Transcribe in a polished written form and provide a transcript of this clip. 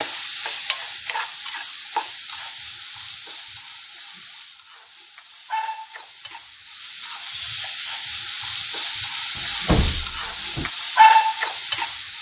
(no speech)